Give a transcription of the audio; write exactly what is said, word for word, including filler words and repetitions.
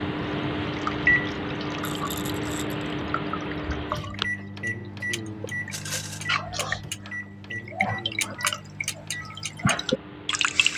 (no speech)